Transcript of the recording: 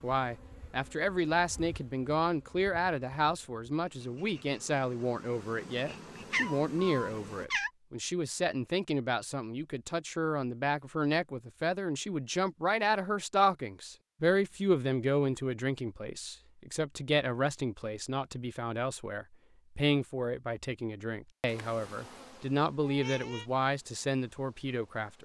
Why, after every last snake had been gone clear out of the house for as much as a week, Aunt Sally warn't over it yet. She warn't near over it. When she was settin' thinking about something, you could touch her on the back of her neck with a feather and she would jump right out of her stockings. Very few of them go into a drinking place, except to get a resting place not to be found elsewhere, paying for it by taking a drink. They, however, did not believe that it was wise to send the torpedo craft